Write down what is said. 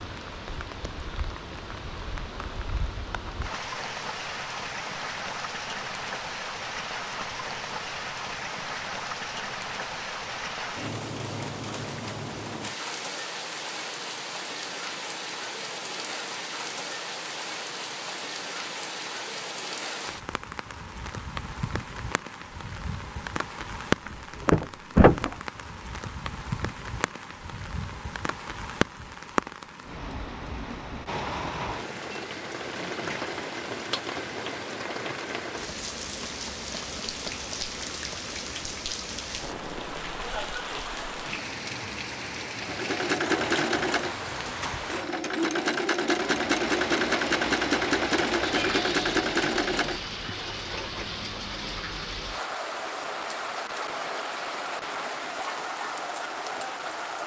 (no speech)